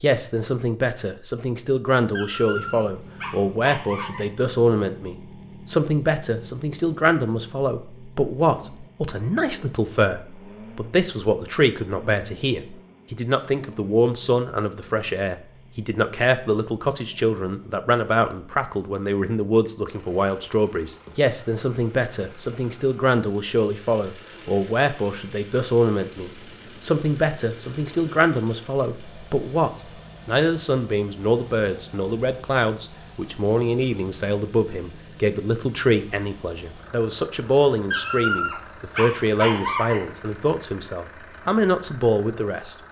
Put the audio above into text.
Yes, then something better, something still grander will surely follow, or wherefore should they thus ornament me? Something better, something still grander must follow. But what? What a nice little fir! But this was what the tree could not bear to hear. He did not think of the warm sun and of the fresh air. He did not care for the little cottage children that ran about and prattled when they were in the woods looking for wild strawberries. Yes, then something better, something still grander will surely follow, or wherefore should they thus ornament me? Something better, something still grander must follow. But what? Neither the sunbeams, nor the birds, nor the red clouds, which morning and evening sailed above him, gave the little tree any pleasure. There was such a bawling and screaming, the fir tree alone was silent, and he thought to himself, am I not to bawl with the rest?